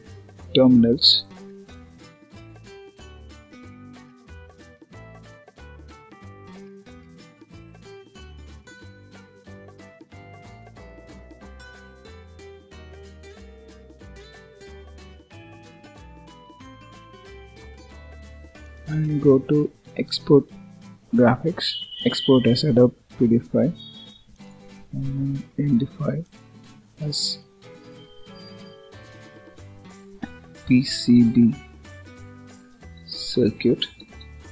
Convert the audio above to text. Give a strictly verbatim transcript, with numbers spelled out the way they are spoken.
terminals. And go to export graphics, export as Adobe P D F file, and in the file as P C B circuit.